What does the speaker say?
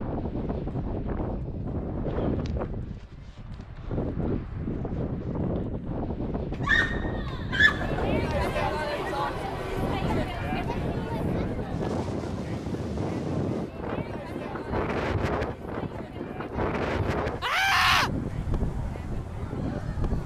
(no speech)